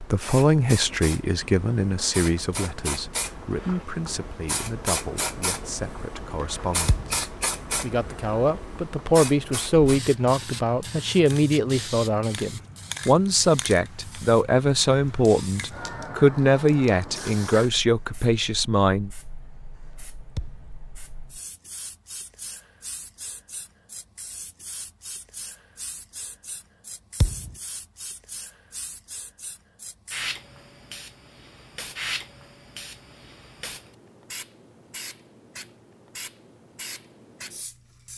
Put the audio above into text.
The following history is given in a series of letters, written principally in a double yet separate correspondence. We got the cow up, but the poor beast was so weak and knocked about that she immediately fell down again. One subject, though ever so important, could never yet engross your capacious mind.